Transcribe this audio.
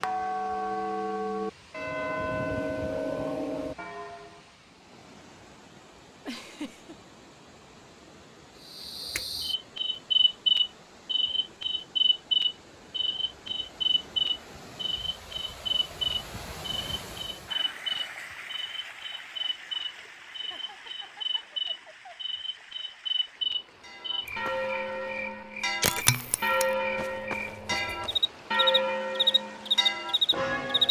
(no speech)